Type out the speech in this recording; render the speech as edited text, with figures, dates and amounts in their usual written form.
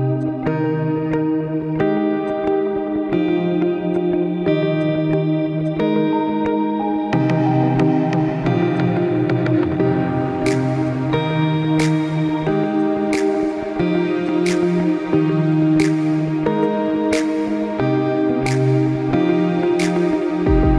(no speech)